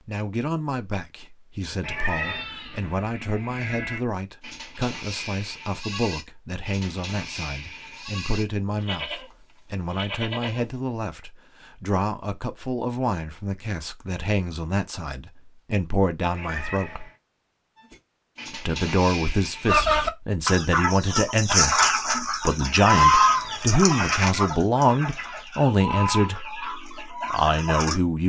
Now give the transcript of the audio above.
"Now get on my back," he said to Paul, "and when I turn my head to the right, cut a slice off the bullock that hangs on that side, and put it in my mouth. And when I turn my head to the left, draw a cupful of wine from the cask that hangs on that side, and pour it down my throat." Took the door with his fist, and said that he wanted to enter. But the giant, to whom the castle belonged, only answered, "I know who you